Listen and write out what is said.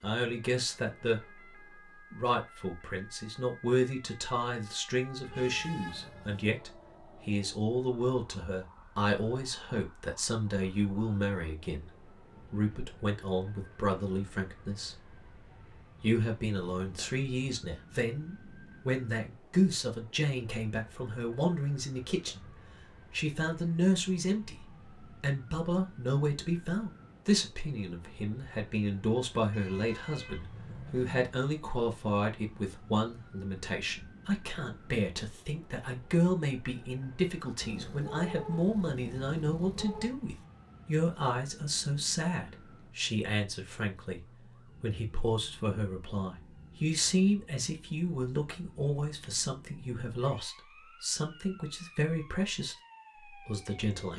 I only guess that the rightful prince is not worthy to tie the strings of her shoes, and yet he is all the world to her. I always hoped that someday you will marry again, Rupert went on with brotherly frankness. You have been alone 3 years now. Then, when that goose of a Jane came back from her wanderings in the kitchen, she found the nurseries empty, and Baba nowhere to be found. This opinion of him had been endorsed by her late husband, who had only qualified it with one limitation. I can't bear to think that a girl may be in difficulties when I have more money than I know what to do with. Your eyes are so sad, she answered frankly, when he paused for her reply. You seem as if you were looking always for something you have lost, something which is very precious, was the gentle